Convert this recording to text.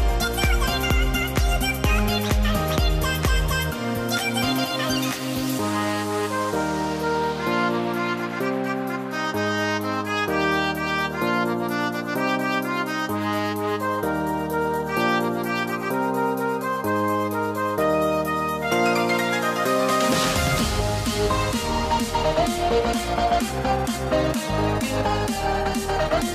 (no speech)